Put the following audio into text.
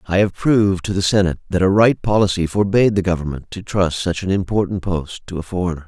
I have proved to the Senate that a right policy forbade the government to trust such an important post to a foreigner.